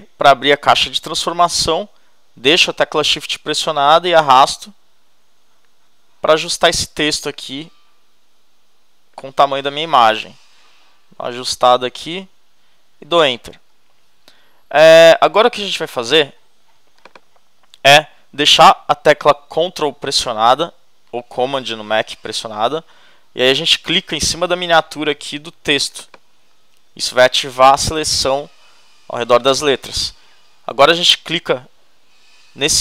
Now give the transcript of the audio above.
para abrir a caixa de transformação, deixo a tecla Shift pressionada e arrasto para ajustar esse texto aqui com o tamanho da minha imagem. Ajustado aqui e dou Enter. Agora o que a gente vai fazer é deixar a tecla Ctrl pressionada ou Command no Mac pressionada, e aí a gente clica em cima da miniatura aqui do texto. Isso vai ativar a seleção ao redor das letras. Agora a gente clica nesse